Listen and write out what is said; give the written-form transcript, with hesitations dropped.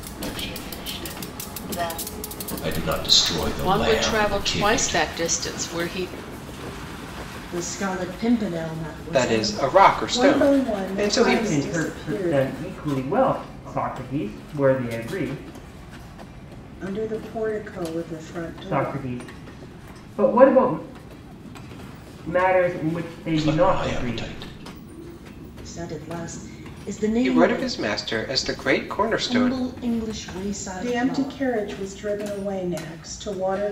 No, she had finished it. That. I did not destroy the One would travel twice that distance where he... The Scarlet Pimpernel. That is a rock or stone. And so he interprets equally well, Socrates, where they agree. Under the portico with the front door. Socrates. But what about matters in which they do not agree? Said last. Is the name he read of his master as the great cornerstone. English wayside. The empty carriage was driven away next to water